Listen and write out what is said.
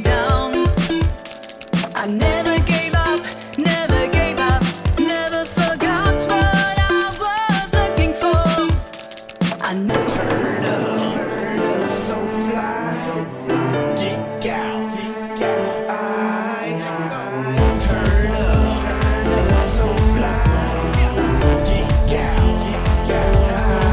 down. I never gave up, never gave up, never forgot what I was looking for. I turn up, so fly, geek out.